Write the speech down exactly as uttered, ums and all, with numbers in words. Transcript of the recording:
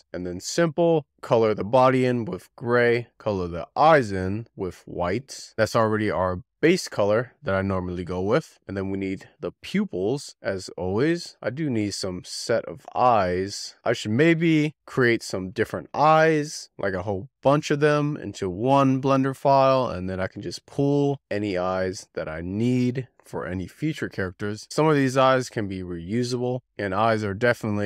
And then simple, color the body in with gray, color the eyes in with white. That's already our base color that I normally go with. And then we need the pupils as always. I do need some set of eyes. I should maybe create some different eyes, like a whole bunch of them into one Blender file, and then I can just pull any eyes that I need for any future characters. Some of these eyes can be reusable, and eyes are definitely